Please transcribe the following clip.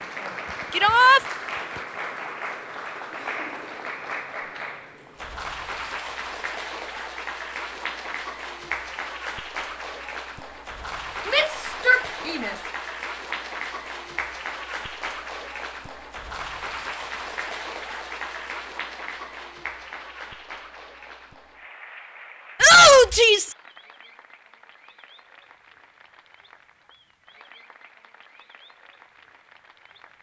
Get off! Mr. Penis! Oh, jeez!